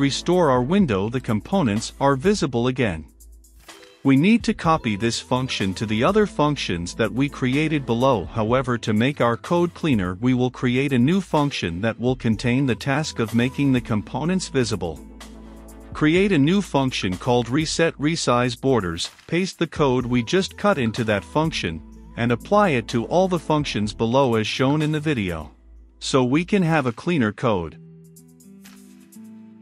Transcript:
restore our window, the components are visible again. We need to copy this function to the other functions that we created below. However, to make our code cleaner, we will create a new function that will contain the task of making the components visible. Create a new function called reset_resize borders, paste the code we just cut into that function, and apply it to all the functions below as shown in the video, so we can have a cleaner code.